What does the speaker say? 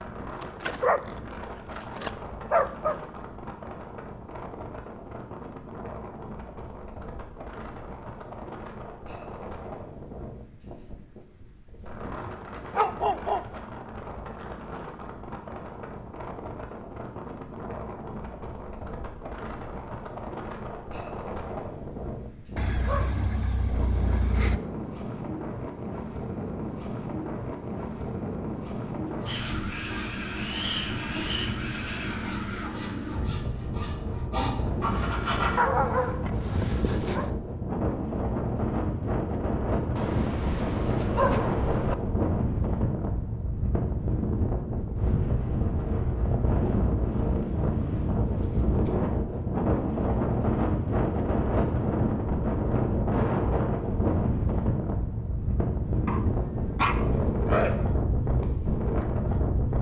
(no speech)